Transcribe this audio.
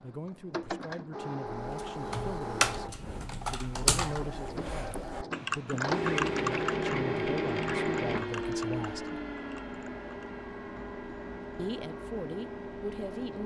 by going through the prescribed routine of an election to fill the vacancy, giving whatever notice is required. It could then mediate the election chairman to hold office while the vacancy lasts. He, at 40, would have eaten